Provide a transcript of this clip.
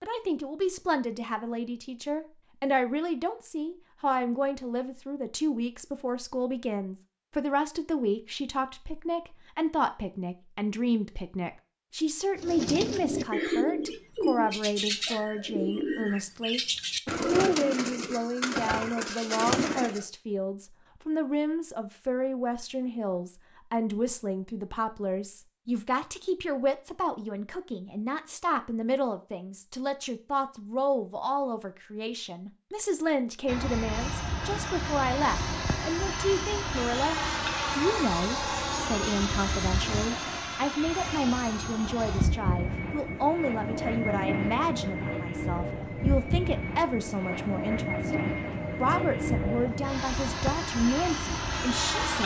But I think it will be splendid to have a lady teacher, and I really don't see how I am going to live through the 2 weeks before school begins." For the rest of the week she talked picnic and thought picnic and dreamed picnic. "She certainly did, Miss Cuthbert," corroborated Flora Jane earnestly. A cool wind was blowing down over the long harvest fields from the rims of furry western hills and whistling through the poplars. "You've got to keep your wits about you in cooking and not stop in the middle of things to let your thoughts rove all over creation. Mrs. Lynde came to the manse just before I left, and what do you think, Marilla?" "Do you know," said Anne confidentially, "I've made up my mind to enjoy this drive. You'll only let me tell you what I imagine about myself. You'll think it ever so much more interesting. Robert sent word down by his daughter Nancy, and she said